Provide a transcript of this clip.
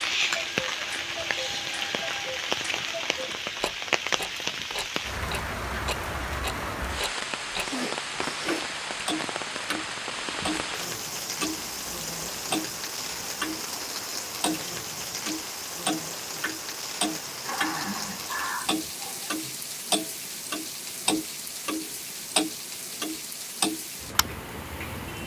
(no speech)